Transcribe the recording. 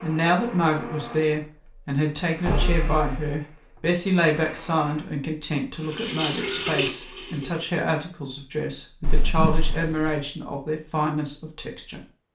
And now that Margaret was there, and had taken a chair by her, Bessie lay back silent and content to look at Margaret's face and touch her articles of dress with the childish admiration of their fineness of texture.